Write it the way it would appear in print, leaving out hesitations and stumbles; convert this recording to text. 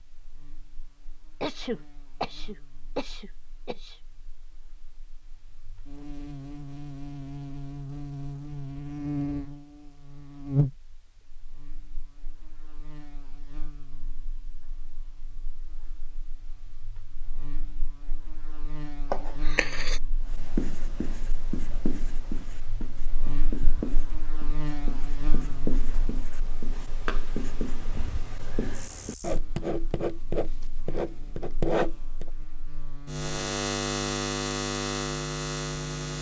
Issue, issue, issue, issue.